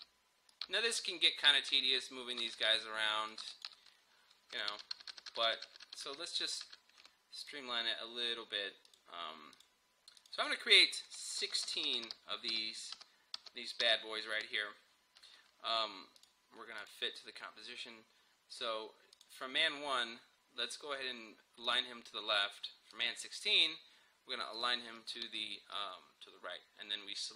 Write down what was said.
Now this can get kind of tedious moving these guys around, you know, but so let's just streamline it a little bit. So I'm going to create 16 of these bad boys right here. We're going to fit to the composition. So from man 1, let's go ahead and align him to the left. For man 16, we're going to align him to the right, and then we